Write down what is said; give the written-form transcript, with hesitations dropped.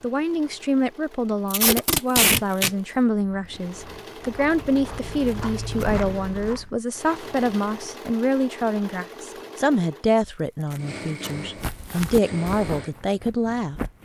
The winding streamlet rippled along amidst wildflowers and trembling rushes. The ground beneath the feet of these two idle wanderers was a soft bed of moss and rarely trodden grass. Some had death written on their features, and Dick marveled that they could laugh.